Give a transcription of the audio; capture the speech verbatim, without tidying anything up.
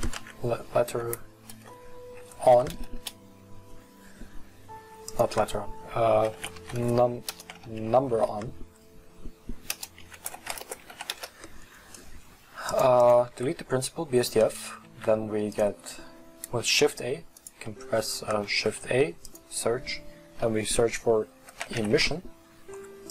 letter on, not letter on, uh, num number on. Uh, delete the principal B S D F, then we get with Shift A, can press uh, Shift A, search, and we search for emission,